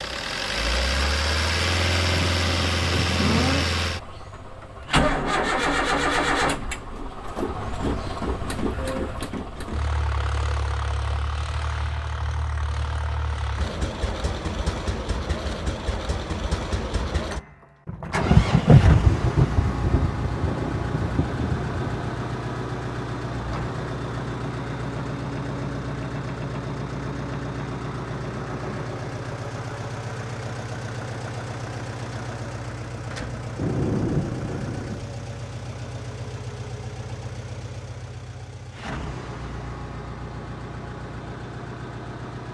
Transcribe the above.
(no speech)